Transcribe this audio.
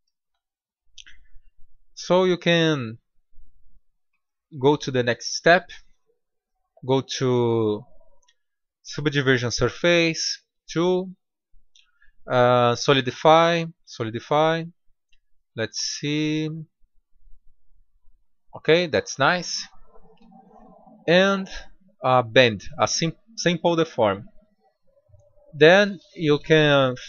So you can go to the next step, go to subdivision surface, tool, solidify, let's see, okay, that's nice, and bend, a simple deform. Then you can